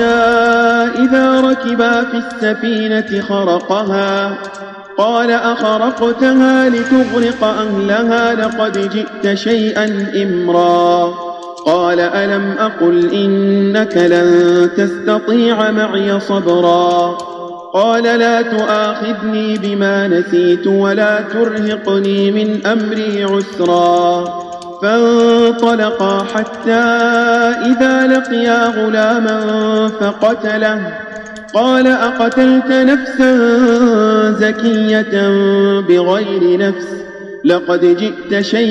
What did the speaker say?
إذا ركبا في السفينة خرقها قال أخرقتها لتغرق أهلها لقد جئت شيئا إمرا قال ألم أقل إنك لن تستطيع معي صبرا قال لا تؤاخذني بما نسيت ولا ترهقني من أمري عسرا فانطلقا حتى إذا لقيا غلاما فقتله قال أقتلت نفسا زكية بغير نفس لقد جئت شيئا